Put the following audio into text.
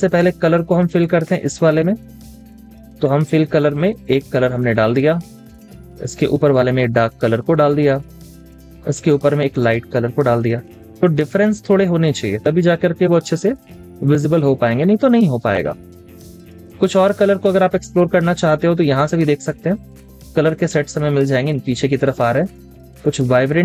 सबसे पहले कलर को हम फिल करते हैं इस वाले में। तो हम फिल कलर में एक कलर हमने डाल दिया, इसके ऊपर वाले में डार्क कलर को डाल दिया, इसके ऊपर में एक लाइट कलर को डाल दिया। तो डिफरेंस थोड़े होने चाहिए, तभी जाकर के वो अच्छे से विजिबल हो पाएंगे, नहीं तो नहीं हो पाएगा। कुछ और कलर को अगर आप एक्सप्लोर करना चाहते हो तो यहाँ से भी देख सकते हैं, कलर के सेट्स हमें मिल जाएंगे, पीछे की तरफ आ रहे हैं। कुछ वाइब्रेंट